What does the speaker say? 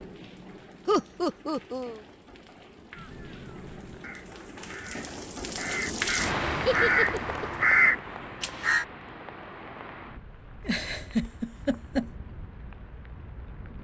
(no speech)